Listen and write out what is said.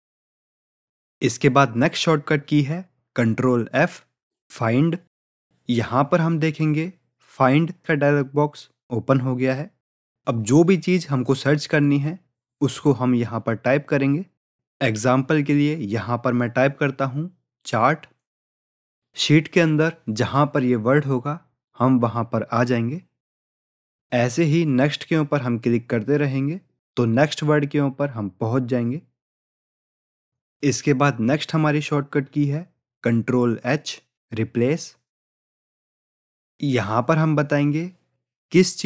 इसके बाद next shortcut की है Ctrl+F फाइंड। यहाँ पर हम देखेंगे फाइंड का डायलॉग बॉक्स ओपन हो गया है। अब जो भी चीज़ हमको सर्च करनी है उसको हम यहाँ पर टाइप करेंगे। एग्जाम्पल के लिए यहाँ पर मैं टाइप करता हूँ चार्ट। शीट के अंदर जहाँ पर ये वर्ड होगा हम वहाँ पर आ जाएंगे। ऐसे ही नेक्स्ट के ऊपर हम क्लिक करते रहेंगे तो नेक्स्ट वर्ड के ऊपर हम पहुँच जाएंगे। इसके बाद नेक्स्ट हमारी शॉर्टकट की है Ctrl+H रिप्लेस। यहाँ पर हम बताएंगे किस